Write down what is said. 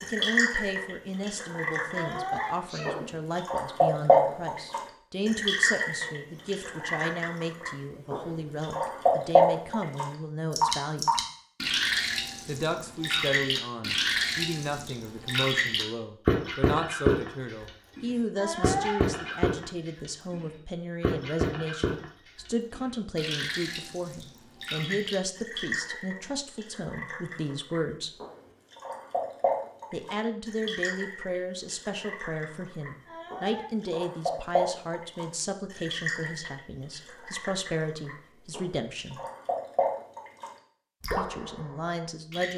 can only pay for inestimable things by offerings which are likewise beyond their price. Deign to accept, monsieur, the gift which I now make to you of a holy relic. A day may come when you will know its value. The ducks flew steadily on, heeding nothing of the commotion below, but not so the turtle. He who thus mysteriously agitated this home of penury and resignation stood contemplating the group before him. Then he addressed the priest in a trustful tone with these words. They added to their daily prayers a special prayer for him. Night and day these pious hearts made supplication for his happiness, his prosperity, his redemption. Features and lines as legend